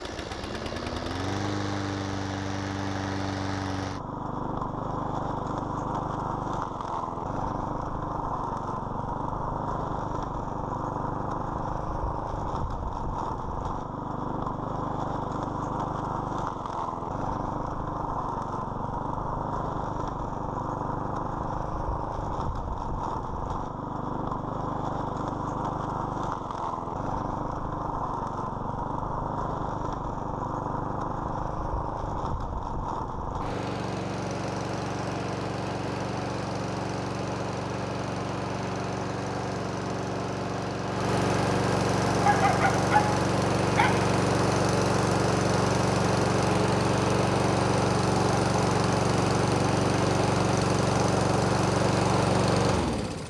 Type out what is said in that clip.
(no speech)